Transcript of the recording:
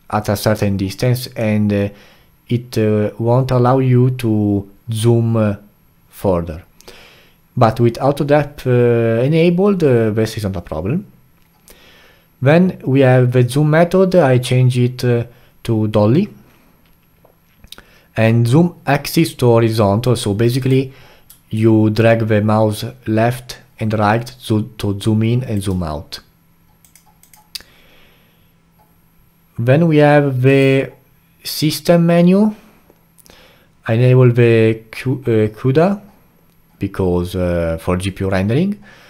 at a certain distance, and it won't allow you to zoom further. But with auto depth enabled, this isn't a problem. Then we have the zoom method. I change it to dolly, and zoom axis to horizontal. So basically you drag the mouse left and right to zoom in and zoom out. Then we have the system menu. I enable the CUDA because for GPU rendering.